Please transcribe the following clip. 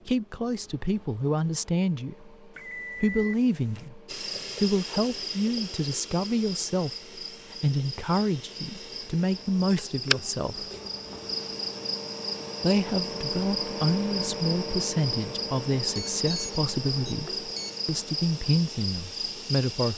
Keep close to people who understand you, who believe in you, who will help you to discover yourself and encourage you to make the most of yourself. They have developed only a small percentage of their success possibilities by sticking pins in them, metaphorically